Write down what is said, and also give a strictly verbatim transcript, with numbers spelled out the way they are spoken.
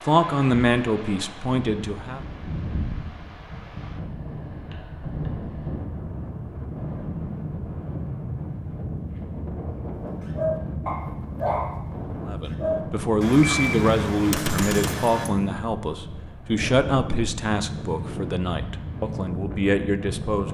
Clock on the mantelpiece pointed to half. Before Lucy the Resolute permitted Falkland the Helpless to shut up his task book for the night. Falkland will be at your disposal.